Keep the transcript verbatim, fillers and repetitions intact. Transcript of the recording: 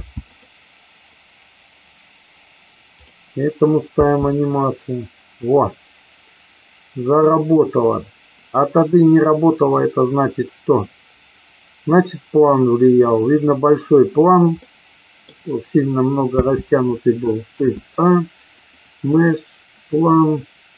Этому ставим анимацию. Вот. Заработало. А тогда не работало, это значит что? Значит, план влиял. Видно, большой план. Сильно много растянутый был. То есть А, меш, план,